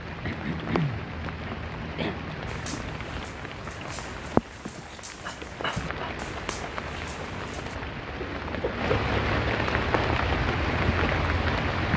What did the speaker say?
(no speech)